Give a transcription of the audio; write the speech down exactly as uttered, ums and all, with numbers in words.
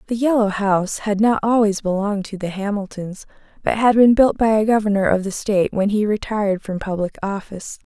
The Yellow House had not always belonged to the Hamiltons, but had been built by a governor of the state when he retired from public office.